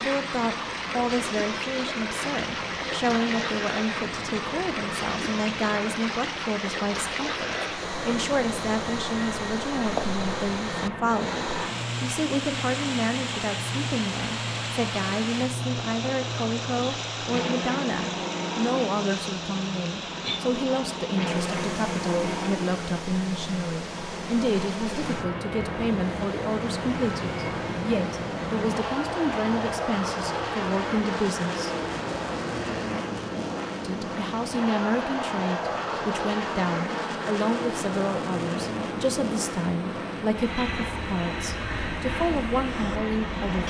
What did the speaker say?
Philip thought all this very foolish and absurd, showing that they were unfit to take care of themselves, and that Guy was neglectful of his wife's comfort. In short, establishing his original opinion of their youth and folly. "You see, we can hardly manage without sleeping there," said Guy. "We must sleep either at Koliko or at Madana." No others were coming in, so he lost the interest of the capital he had locked up in machinery. Indeed, it was difficult to get payment for the orders completed, yet there was the constant drain of expenses for work in the business. A house in the American trade, which went down, along with several others, just at this time, like a pack of cards. The fall of one compelling other